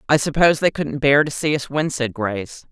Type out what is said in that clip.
I suppose they couldn't bear to see us win, said Grace.